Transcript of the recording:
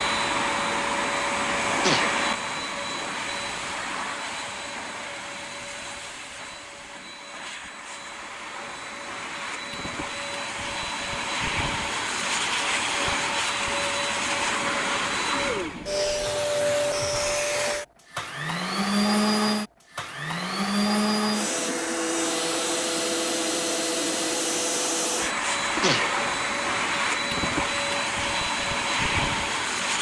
(no speech)